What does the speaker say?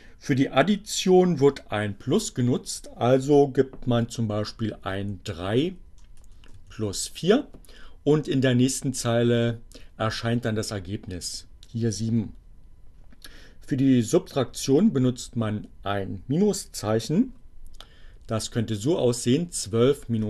Für die Addition wird ein Plus genutzt, also gibt man zum Beispiel ein 3 plus 4 und in der nächsten Zeile erscheint dann das Ergebnis, hier 7. Für die Subtraktion benutzt man ein Minuszeichen. Das könnte so aussehen, 12 minus